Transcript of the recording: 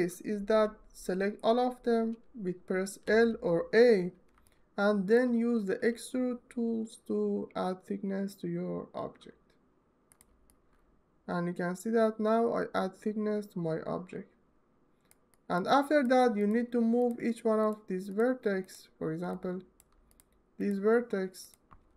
is that select all of them with press L or A and then use the extrude tools to add thickness to your object. And you can see that now I add thickness to my object. And after that, you need to move each one of these vertex. For example, these vertex,